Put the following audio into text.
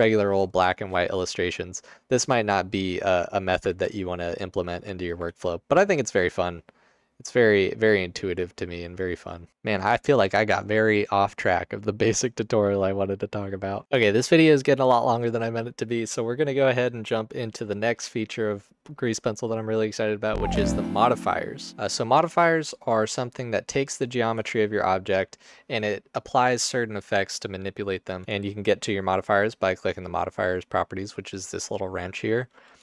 regular old black and white illustrations, this might not be a method that you want to implement into your workflow. But I think it's very fun. It's very, very intuitive to me and very fun. Man, I feel like I got very off track of the basic tutorial I wanted to talk about. Okay, this video is getting a lot longer than I meant it to be, so we're going to go ahead and jump into the next feature of Grease Pencil that I'm really excited about, which is the modifiers. So modifiers are something that takes the geometry of your object and it applies certain effects to manipulate them. And you can get to your modifiers by clicking the modifiers properties, which is this little wrench here.